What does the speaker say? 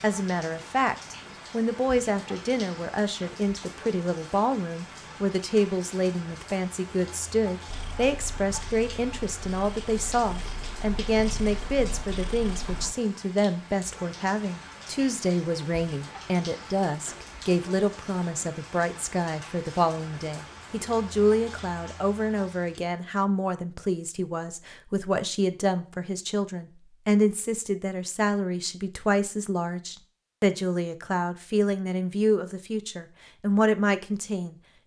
As a matter of fact, when the boys after dinner were ushered into the pretty little ballroom, where the tables laden with fancy goods stood, they expressed great interest in all that they saw, and began to make bids for the things which seemed to them best worth having. Tuesday was rainy, and at dusk gave little promise of a bright sky for the following day. He told Julia Cloud over and over again how more than pleased he was with what she had done for his children, and insisted that her salary should be twice as large. Said Julia Cloud, feeling that in view of the future and what it might contain,